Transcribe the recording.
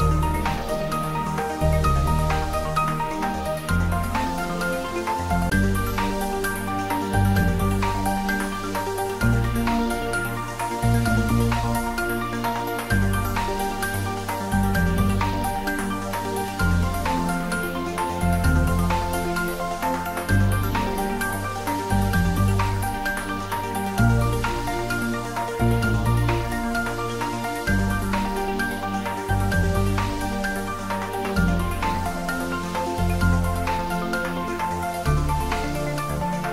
(no speech)